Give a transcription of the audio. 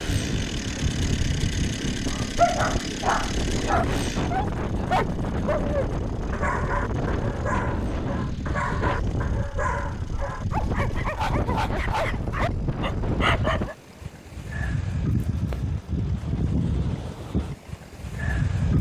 (no speech)